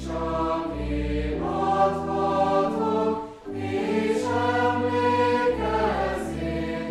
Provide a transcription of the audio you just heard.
(no speech)